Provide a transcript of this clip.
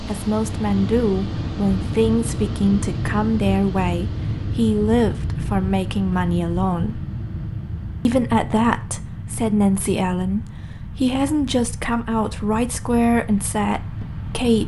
as most men do when things begin to come their way. He lived for making money alone. "Even at that," said Nancy Ellen, "he hasn't just come out right square and said, 'Kate,